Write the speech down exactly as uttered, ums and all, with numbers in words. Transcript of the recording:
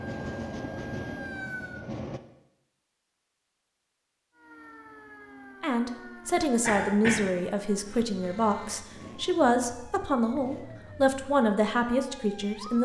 And, setting aside the misery of his quitting their box, she was, upon the whole, left one of the happiest creatures in the